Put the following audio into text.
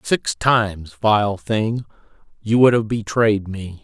6 times, vile thing, you would have betrayed me.